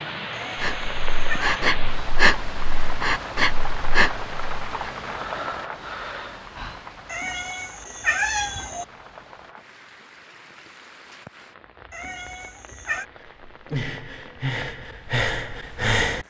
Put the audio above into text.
(no speech)